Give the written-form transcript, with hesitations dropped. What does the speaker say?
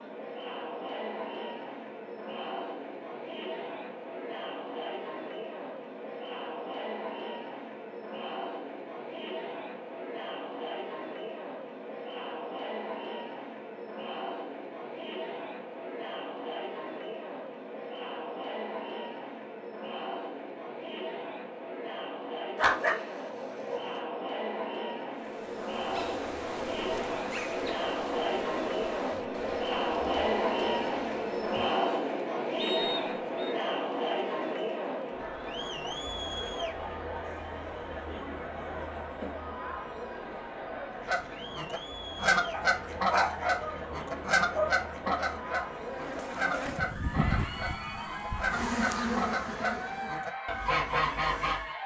(no speech)